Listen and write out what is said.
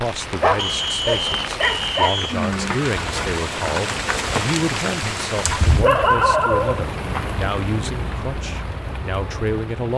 across the widest spaces, Long John's earrings they were called, and he would hand himself from one place to another, now using a crutch, now trailing it along.